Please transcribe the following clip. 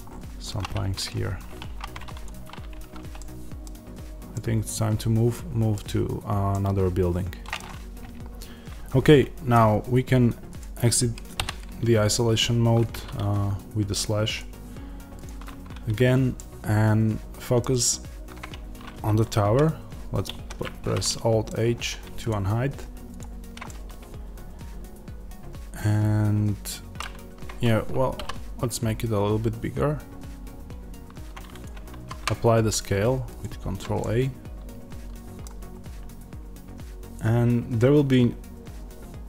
some planks here. I think it's time to move to another building. Okay, now we can exit the isolation mode with the slash again and focus on the tower. Let's press Alt-H to unhide. And yeah, well, let's make it a little bit bigger. Apply the scale with Ctrl-A. And there will be